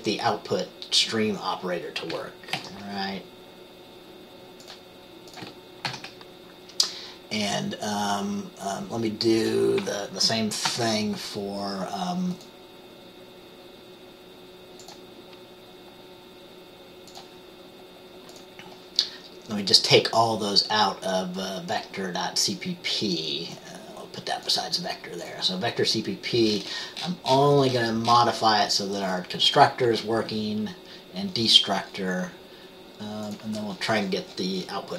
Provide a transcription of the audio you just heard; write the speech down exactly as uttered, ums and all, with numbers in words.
the output stream operator to work. Right. And um, um, let me do the, the same thing for um, let me just take all those out of uh, vector.cpp. Uh, I'll put that besides vector there. So vector C P P, I'm only going to modify it so that our constructor is working and destructor, um, and then we'll try and get the output